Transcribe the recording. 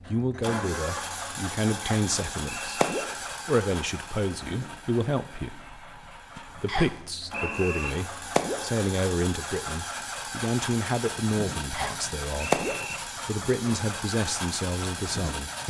You will go thither, you can obtain settlements, or if any should oppose you, we will help you. The Picts, accordingly, sailing over into Britain, began to inhabit the northern parts thereof, for the Britons had possessed themselves of the southern.